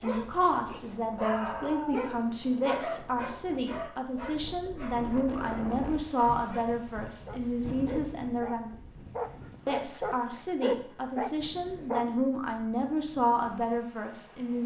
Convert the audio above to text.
The cost is that there has lately come to this, our city, a physician than whom I never saw a better versed in diseases and their remedies. This, our city, a physician than whom I never saw a better versed in diseases.